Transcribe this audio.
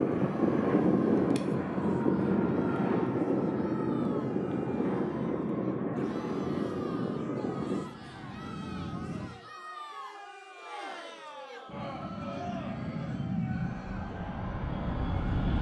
(no speech)